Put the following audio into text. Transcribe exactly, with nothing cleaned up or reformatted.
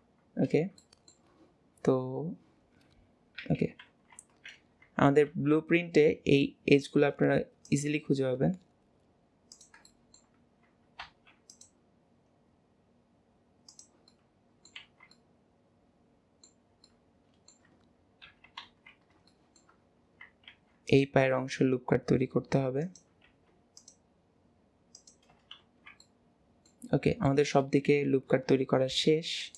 ওকে, তো ওকে আমাদের ব্লু প্রিন্টে এই এজগুলো আপনারা ইজিলি খুঁজে পাবেন। এই পায়ের অংশ লুপ কাট তৈরি করতে হবে। ওকে, আমাদের সব দিকে লুপ কাট তৈরি করা শেষ।